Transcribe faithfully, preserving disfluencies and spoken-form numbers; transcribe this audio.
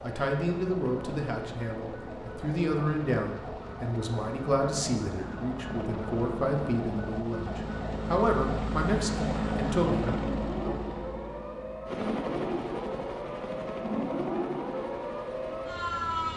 I tied the end of the rope to the hatchet handle, threw the other end down, and was mighty glad to see that it reached within four or five feet of the little ledge. However, my Mexican, Antonio,